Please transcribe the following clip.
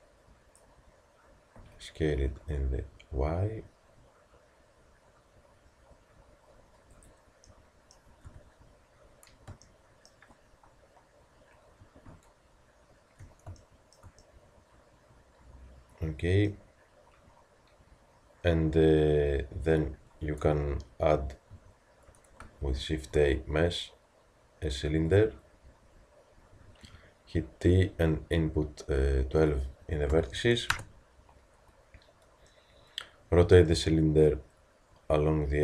scaled in the Y, okay, and then you can add with Shift A mesh a cylinder, hit T and input 12 in the vertices, rotate the cylinder along the